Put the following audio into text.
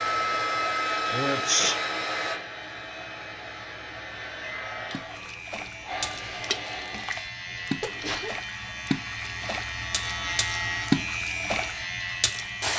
Bitch.